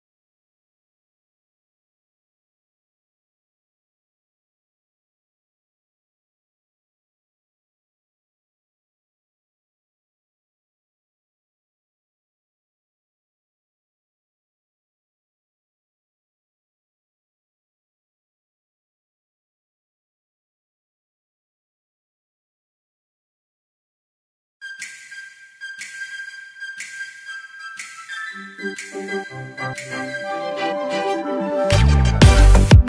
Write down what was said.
(no speech)